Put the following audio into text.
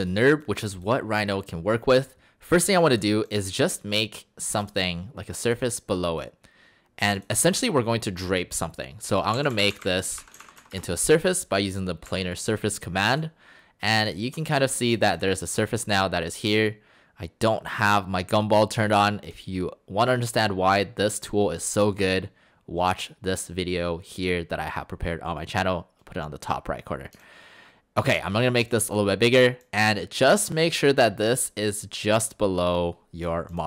the NURB, which is what Rhino can work with, first thing I want to do is just make something like a surface below it. And essentially we're going to drape something. So I'm going to make this into a surface by using the planar surface command. And you can kind of see that there's a surface now that is here. I don't have my gumball turned on. If you want to understand why this tool is so good, watch this video here that I have prepared on my channel. I'll put it on the top right corner. Okay, I'm going to make this a little bit bigger, and just make sure that this is just below your model.